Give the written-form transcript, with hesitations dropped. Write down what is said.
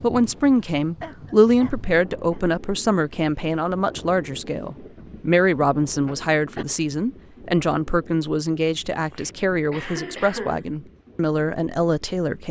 But when spring came, Lillian prepared to open up her summer campaign on a much larger scale. Mary Robinson was hired for the season, and John Perkins was engaged to act as carrier with his express wagon. Miller and Ella Taylor came.